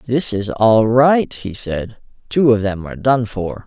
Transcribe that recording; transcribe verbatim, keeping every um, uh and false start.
"This is all right," he said. "Two of them are done for."